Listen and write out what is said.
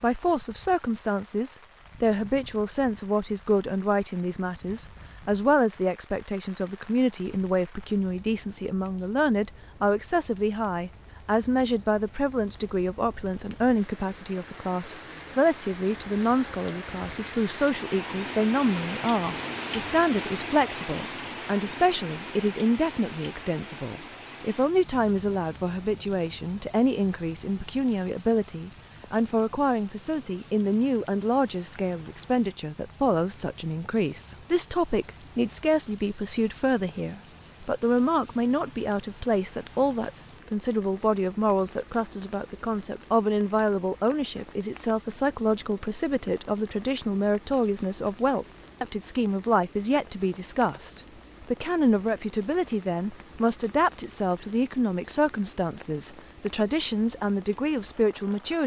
By force of circumstances, their habitual sense of what is good and right in these matters, as well as the expectations of the community in the way of pecuniary decency among the learned, are excessively high, as measured by the prevalent degree of opulence and earning capacity of the class, relatively to the non scholarly classes whose social equals they nominally are. The standard is flexible, and especially it is indefinitely extensible. If only time is allowed for habituation to any increase in pecuniary ability, and for acquiring facility in the new and larger scale of expenditure that follows such an increase. This topic need scarcely be pursued further here, but the remark may not be out of place that all that considerable body of morals that clusters about the concept of an inviolable ownership is itself a psychological precipitate of the traditional meritoriousness of wealth. The accepted scheme of life is yet to be discussed. The canon of reputability, then, must adapt itself to the economic circumstances, the traditions, and the degree of spiritual maturity